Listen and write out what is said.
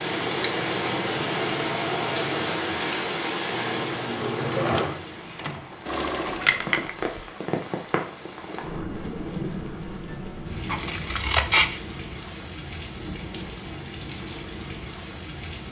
(no speech)